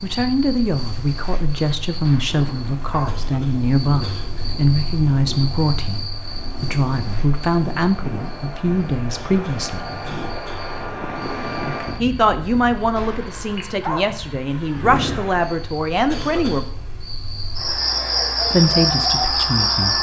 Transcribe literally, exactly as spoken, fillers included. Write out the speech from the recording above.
Returning to the yard, we caught a gesture from the chauffeur of a car standing nearby and recognized McGrorty, the driver who'd found the ampule a few days previously. He thought you might want to look at the scenes taken yesterday, and he rushed the laboratory and the printing room. Advantageous to picture making.